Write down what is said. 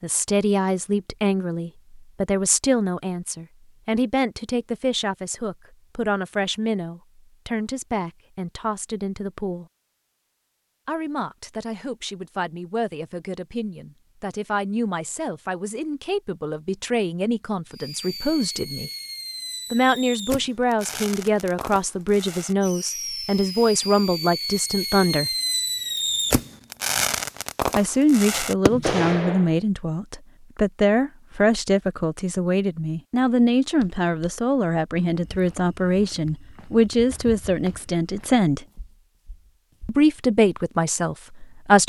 The steady eyes leaped angrily, but there was still no answer, and he bent to take the fish off his hook, put on a fresh minnow, turned his back, and tossed it into the pool. I remarked that I hoped she would find me worthy of her good opinion, that if I knew myself I was incapable of betraying any confidence reposed in me. The mountaineer's bushy brows came together across the bridge of his nose, and his voice rumbled like distant thunder. I soon reached the little town where the maiden dwelt, but there fresh difficulties awaited me. Now the nature and power of the soul are apprehended through its operation, which is to a certain extent its end. A brief debate with myself as